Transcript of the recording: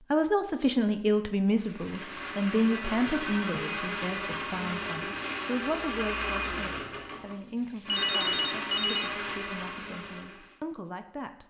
I was not sufficiently ill to be miserable, and being a pampered invalid who dressed at fine, it was what the world calls famous, having income from the start, just sufficient to keep him like a gentleman. Uncle like that.